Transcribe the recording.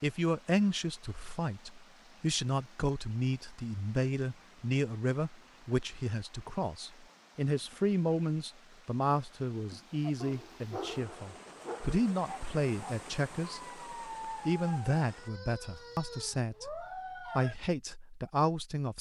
If you are anxious to fight, you should not go to meet the invader near a river which he has to cross. In his free moments, the master was easy and cheerful. Could he not play at checkers? Even that were better. The master said, "I hate the ousting of